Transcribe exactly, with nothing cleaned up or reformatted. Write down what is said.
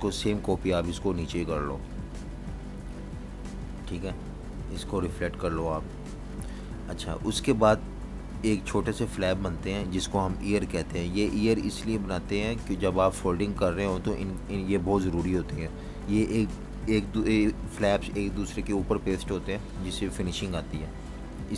को same copy आप इसको नीचे कर लो, ठीक है, इसको रिफ्लेक्ट कर लो आप। अच्छा, उसके बाद एक छोटे से फ्लैप बनते हैं जिसको हम ईयर कहते हैं। ये ईयर इसलिए बनाते हैं कि जब आप फोल्डिंग कर रहे हो तो इन, इन ये बहुत ज़रूरी होती है। ये एक एक, एक फ्लैप्स एक दूसरे के ऊपर पेस्ट होते हैं जिससे फिनिशिंग आती है।